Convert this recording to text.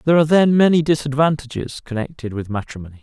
There are then many disadvantages connected with matrimony.